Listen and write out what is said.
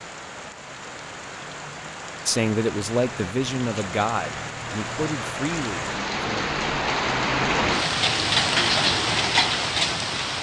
saying that it was like the vision of a god, and he quoted freely